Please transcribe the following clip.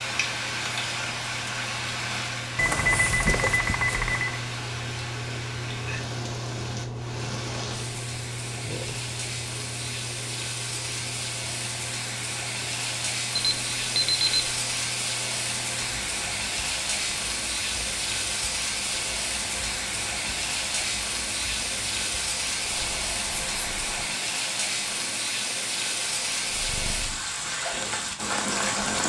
(no speech)